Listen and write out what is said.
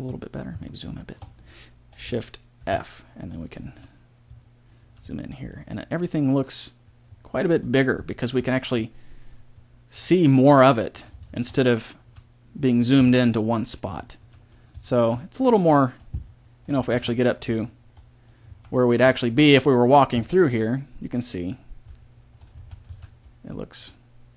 a little bit better. Maybe zoom a bit. Shift F, and then we can zoom in here. And everything looks quite a bit bigger because we can actually see more of it instead of being zoomed into one spot. So it's a little more, you know, if we actually get up to where we'd actually be if we were walking through here, you can see it looks